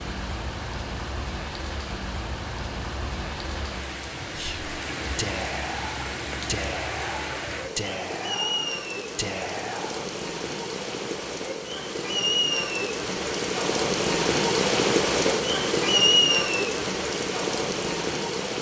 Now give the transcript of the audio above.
(no speech)